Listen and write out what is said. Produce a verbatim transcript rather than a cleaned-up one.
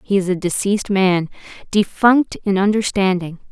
He is a deceased man, defunct in understanding.